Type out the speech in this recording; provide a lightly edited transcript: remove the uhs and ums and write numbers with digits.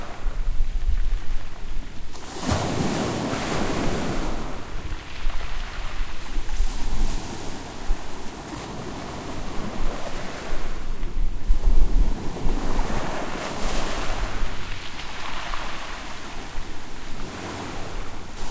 (no speech)